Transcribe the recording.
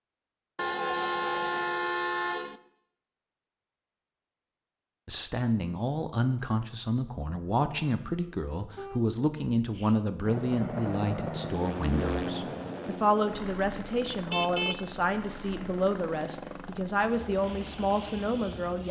Standing all unconscious on the corner, watching a pretty girl who was looking into one of the brilliantly lighted store windows. I followed to the recitation hall and was assigned a seat below the rest because I was the only small Sonoma girl